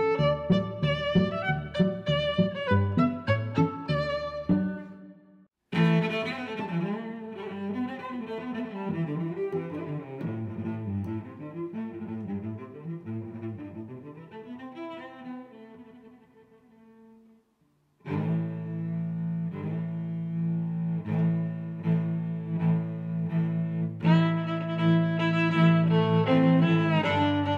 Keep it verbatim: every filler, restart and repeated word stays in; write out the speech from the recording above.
(no speech)